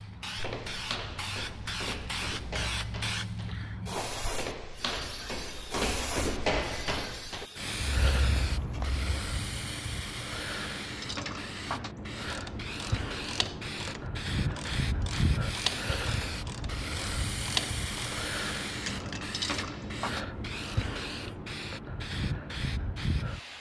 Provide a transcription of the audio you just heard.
(no speech)